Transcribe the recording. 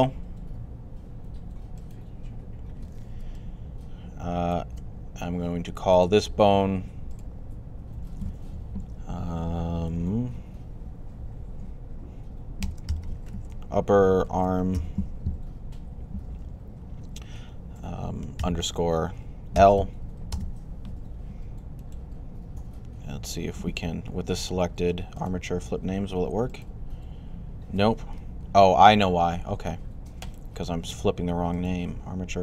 I'm going to call this bone upper arm underscore L. Let's see if we can, with this selected armature flip names, will it work? Nope. Oh, I know why. Okay. Because I'm flipping the wrong name. Armature